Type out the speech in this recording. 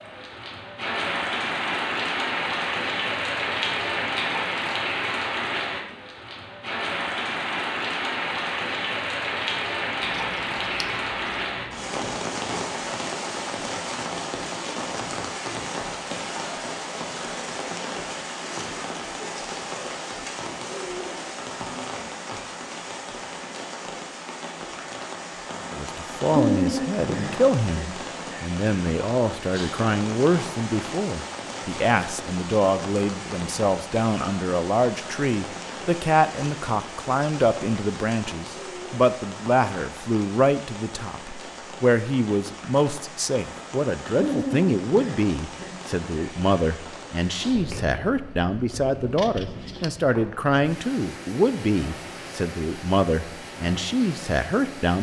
Fall on his head and kill him. And then they all started crying worse than before. The ass and the dog laid themselves down under a large tree. The cat and the cock climbed up into the branches, but the latter flew right to the top, where he was most safe. "What a dreadful thing it would be," said the mother, and she sat her down beside the daughter and started crying too. "Would be," said the mother, and she sat her down